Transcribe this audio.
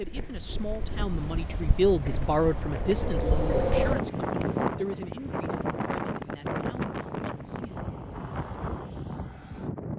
If in a small town the money to rebuild is borrowed from a distant loan or insurance company, there is an increase in employment in that town for one season.